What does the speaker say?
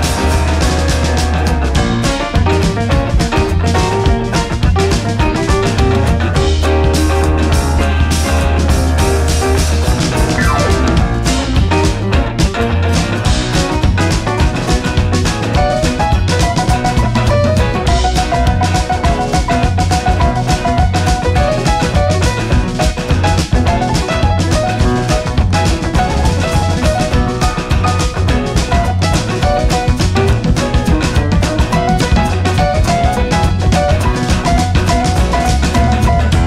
(no speech)